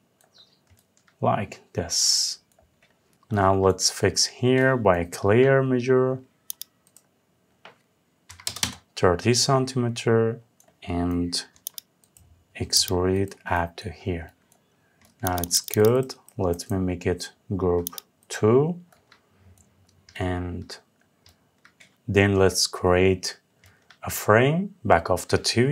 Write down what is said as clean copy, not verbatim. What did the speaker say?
like this. Now let's fix here by clear measure 30 centimeter and extrude up to here. Now it's good. Let me make it group 2, and then let's create a frame back of the TV.